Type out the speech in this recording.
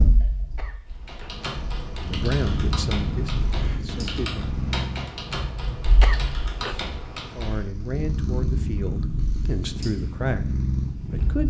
Brown could sing this one. So people and ran toward the field and through the crack, but couldn't.